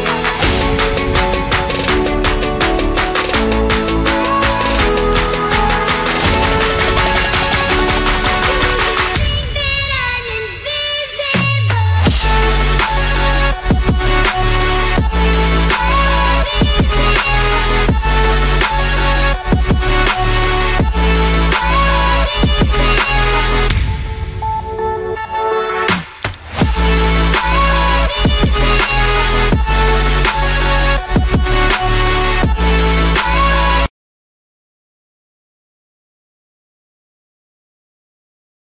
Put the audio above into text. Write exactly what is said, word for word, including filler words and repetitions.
(no speech)